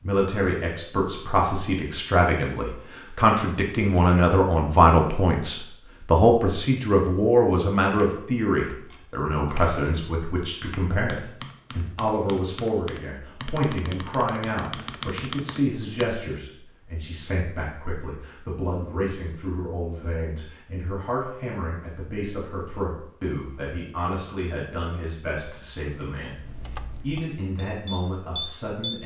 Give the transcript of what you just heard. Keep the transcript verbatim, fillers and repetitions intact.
Military experts prophesied extravagantly, contradicting one another on vital points. The whole procedure of war was a matter of theory. There were no precedents with which to compare it. And Oliver was forward again, pointing and crying out, for she could see his gestures. And she sank back quickly, the blood racing through her old veins, and her heart hammering at the base of her throat. Knew that he honestly had done his best to save the man. Even in that moment of sudden